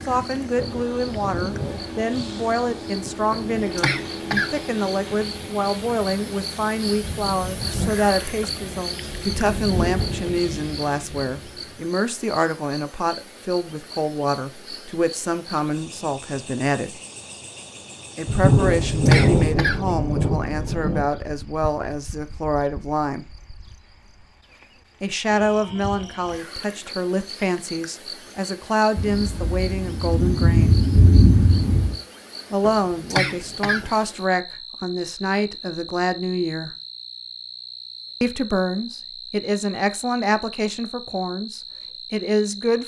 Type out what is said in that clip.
Soften good glue in water, then boil it in strong vinegar and thicken the liquid while boiling with fine wheat flour so that a paste results. To toughen lamp chimneys and glassware, immerse the article in a pot filled with cold water to which some common salt has been added. A preparation may be made at home which will answer about as well as the chloride of lime. A shadow of melancholy touched her lithe fancies as a cloud dims the waving of golden grain. Alone, like a storm-tossed wreck on this night of the glad New Year. Leave to Burns. It is an excellent application for corns. It is good